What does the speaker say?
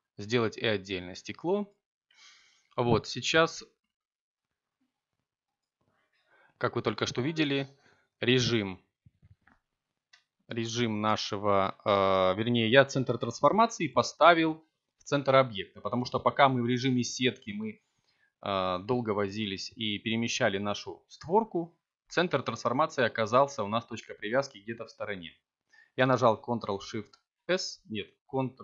сделать и отдельное стекло. Вот сейчас, как вы только что видели, режим нашего, вернее, я центр трансформации поставил в центр объекта, потому что пока мы в режиме сетки мы долго возились и перемещали нашу створку, центр трансформации оказался у нас точка привязки где-то в стороне. Я нажал Ctrl-Shift-S, нет, Ctrl